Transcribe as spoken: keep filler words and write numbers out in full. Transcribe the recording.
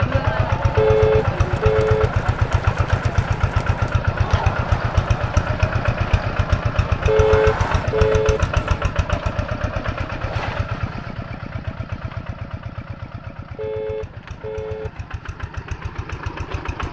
(no speech)